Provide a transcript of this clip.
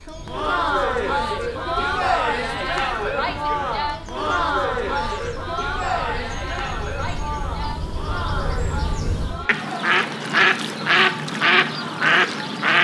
(no speech)